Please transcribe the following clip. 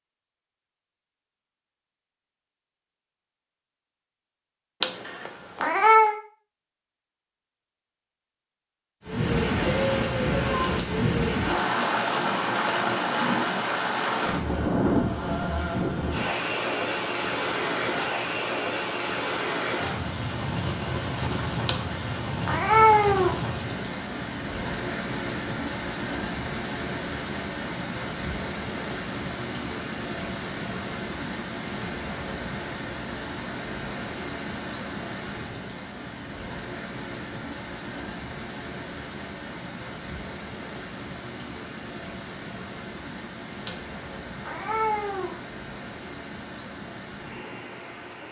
(no speech)